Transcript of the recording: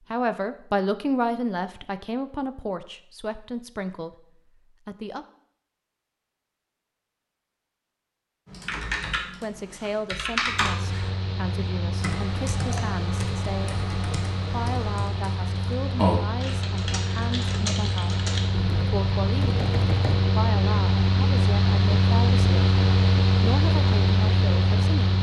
However, by looking right and left, I came upon a porch, swept and sprinkled. At the whence exhaled a scented musk, answered Eunice, and kissed his hands, saying, Why, Allah, thou hast filled my eyes and my hands into my heart. Quoth Walid, By Allah, not as yet I make vow to sleep, nor have I taken my fill for singing.